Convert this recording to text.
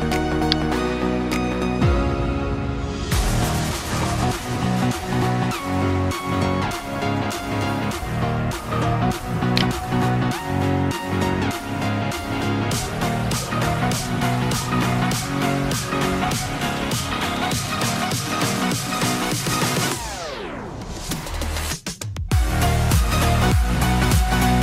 (no speech)